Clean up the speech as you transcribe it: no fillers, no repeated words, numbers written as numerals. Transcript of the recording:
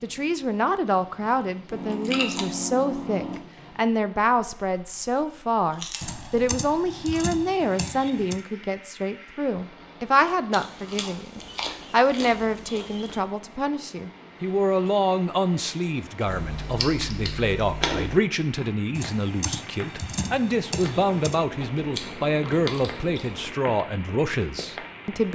The trees were not at all crowded, but their leaves were so thick, and their boughs spread so far, that it was only here and there a sunbeam could get straight through. If I had not forgiven you, I would never have taken the trouble to punish you. He wore a long, unsleeved garment of recently flayed oxhide, reaching to the knees in a loose kilt, and this was bound about his middle by a girdle of plaited straw and rushes. To